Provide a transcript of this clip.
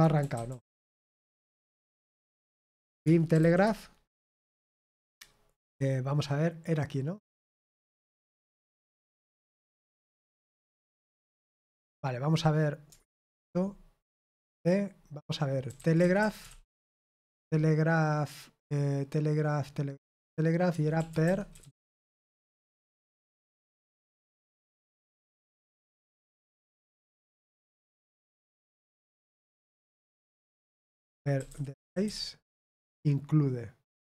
Ha arrancado, ¿no? Beam Telegraph. Vamos a ver, era aquí, ¿no? Vale, vamos a ver. Vamos a ver Telegraph. Telegraph y era per. Per device include.